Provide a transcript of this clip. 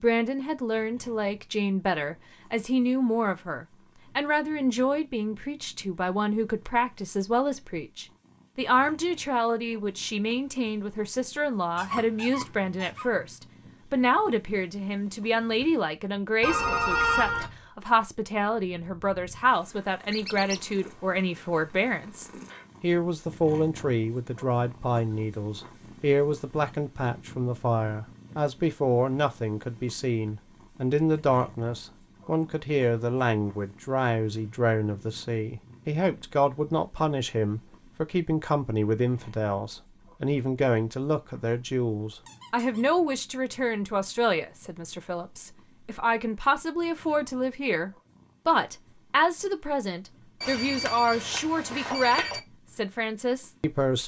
Brandon had learned to like Jane better as he knew more of her, and rather enjoyed being preached to by one who could practice as well as preach. The armed neutrality which she maintained with her sister-in-law had amused Brandon at first, but now it appeared to him to be unladylike and ungraceful to accept of hospitality in her brother's house without any gratitude or any forbearance. Here was the fallen tree with the dried pine needles, here was the blackened patch from the fire. As before, nothing could be seen, and in the darkness one could hear the languid, drowsy drone of the sea. He hoped God would not punish him for keeping company with infidels, and even going to look at their jewels. "I have no wish to return to Australia," said Mr. Phillips, "if I can possibly afford to live here." "But as to the present, their views are sure to be correct?" said Francis.